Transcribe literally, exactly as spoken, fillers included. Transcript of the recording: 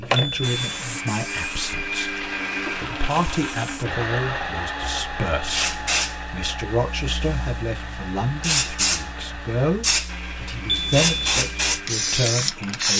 interim of my absence. The party at the Hall was dispersed. Mister Rochester had left for London three weeks ago, but he was then expected to return in